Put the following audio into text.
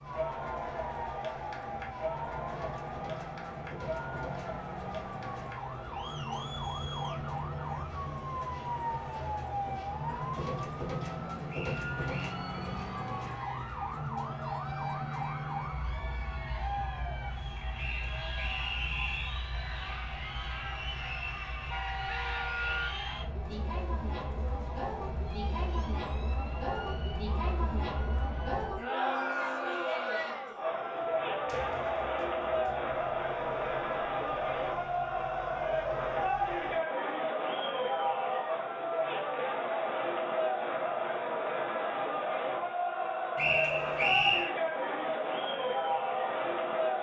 (no speech)